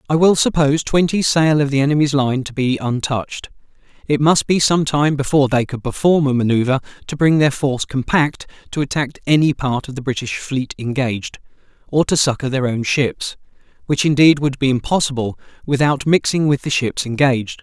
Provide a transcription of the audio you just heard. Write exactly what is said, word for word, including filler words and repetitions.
I will suppose twenty sail of the enemy's line to be untouched. It must be some time before they could perform a manoeuvre to bring their force compact to attack any part of the British fleet engaged, or to succour their own ships, which indeed would be impossible without mixing with the ships engaged.